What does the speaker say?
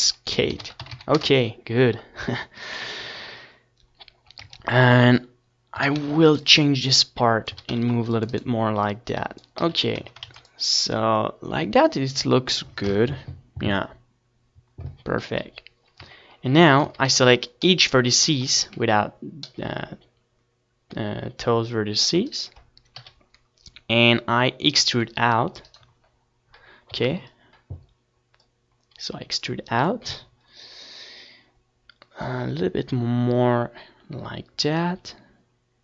skate. Okay, good. And I will change this part and move a little bit more like that. Okay, so like that it looks good. Yeah, perfect. And now I select each vertices without those vertices, and I extrude out. Okay, so I extrude out a little bit more like that.